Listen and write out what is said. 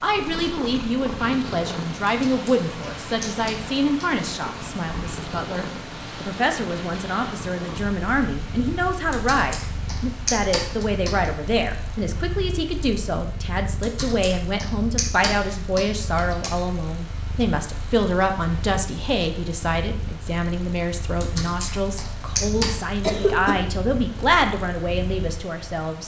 I really believe you would find pleasure in driving a wooden horse, such as I have seen in harness shops, smiled Mrs. Butler. The professor was once an officer in the German army, and he knows how to ride. That is, the way they ride over there. And as quickly as he could do so, Tad slipped away and went home to fight out his boyish sorrow all alone. They must have filled her up on dusty hay, he decided, examining the mare's throat and nostrils. Cold, scientific eye, till they'll be glad to run away and leave us to ourselves.